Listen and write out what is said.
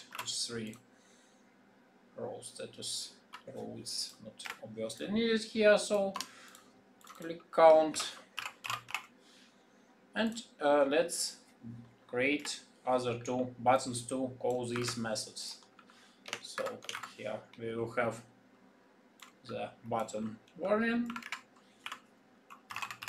There's 3 rows. That was row is not obviously needed here, so click count, and let's create other 2 buttons to call these methods. So here we will have the button warning